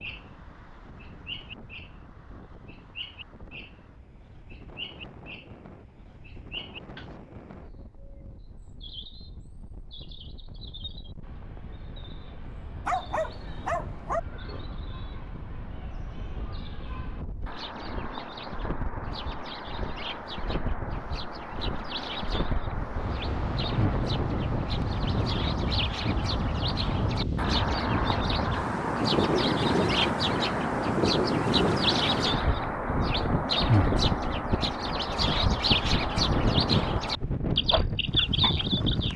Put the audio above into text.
(no speech)